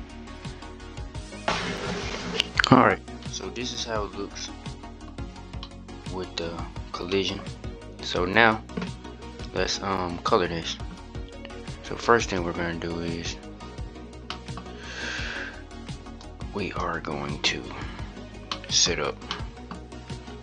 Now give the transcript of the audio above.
Alright, so this is how it looks with the collision. So now let's color this. So first thing we're going to do is we are going to set up